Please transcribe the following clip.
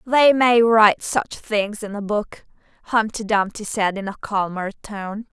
"They may write such things in a book," Humpty Dumpty said in a calmer tone.